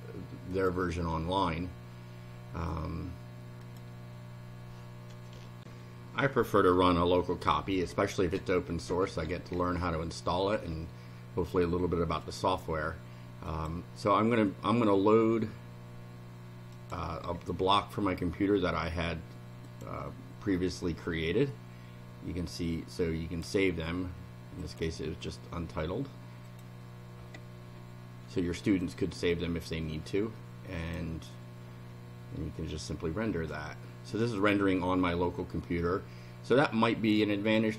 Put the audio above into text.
their version online. I prefer to run a local copy, especially if it's open source. I get to learn how to install it and hopefully a little bit about the software. So I'm gonna load the block from my computer that I had previously created. You can see, so you can save them. In this case, it was just untitled. So your students could save them if they need to, and you can just simply render that. So this is rendering on my local computer. So that might be an advantage